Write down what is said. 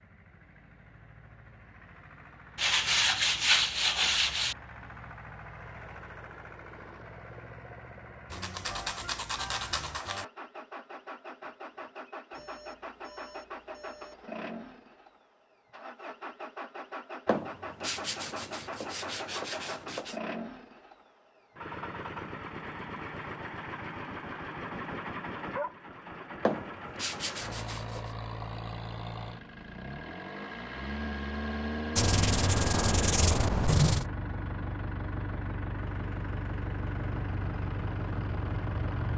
(no speech)